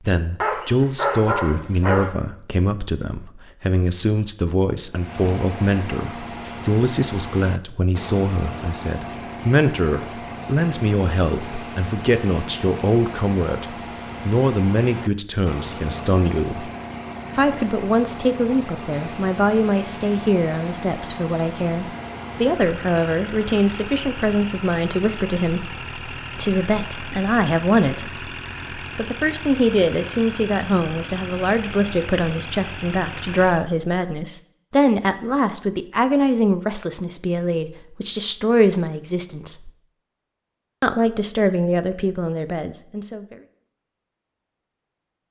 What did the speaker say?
Then Jove's daughter Minerva came up to them, having assumed the voice and form of Mentor. Ulysses was glad when he saw her and said, "Mentor, lend me your help, and forget not your old comrade, nor the many good turns he has done you." "If I could but once take a leap up there, my body might stay here on the steps for what I care." The other, however, retained sufficient presence of mind to whisper to him, "'Tis a bet, and I have won it." But the first thing he did as soon as he got home was to have a large blister put on his chest and back to draw out his madness. Then at last would the agonizing restlessness be allayed, which destroys my existence. I did not like disturbing the other people in their beds, and so very